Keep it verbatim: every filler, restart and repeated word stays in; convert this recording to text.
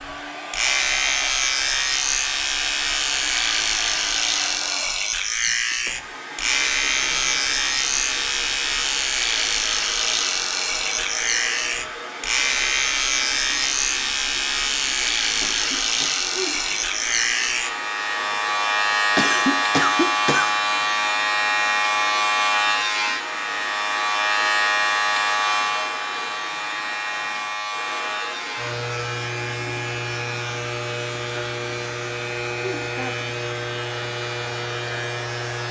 Stop.